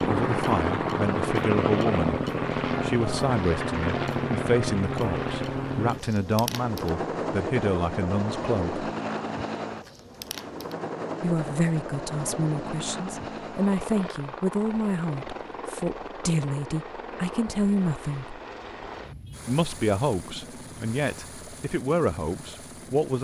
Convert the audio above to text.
Over the fire bent the figure of a woman. She was sideways to me and facing the corpse, wrapped in a dark mantle that hid her like a nun's cloak. You are very good to ask me more questions, and I thank you with all my heart, for, dear lady, I can tell you nothing. It must be a hoax, and yet, if it were a hoax, what was